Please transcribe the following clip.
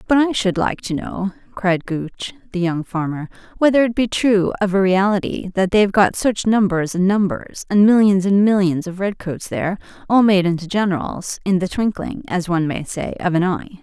"But I should like to know," cried Gooch, the young farmer, "whether it be true of a reality that they've got such numbers and millions of redcoats there, all made into generals, in the twinkling, as one may say, of an eye."